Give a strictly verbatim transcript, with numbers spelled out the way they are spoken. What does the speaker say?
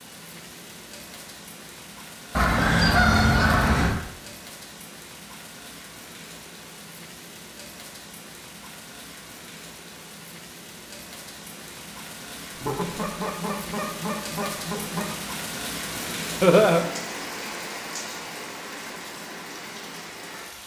(no speech)